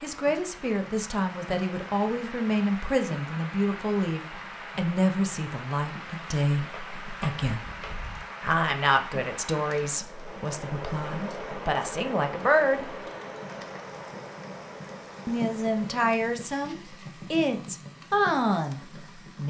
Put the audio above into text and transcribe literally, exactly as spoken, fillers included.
His greatest fear at this time was that he would always remain imprisoned in the beautiful leaf and never see the light of day again. "I'm not good at stories," was the reply, "but I sing like a bird." "Isn't tiresome? It's fun."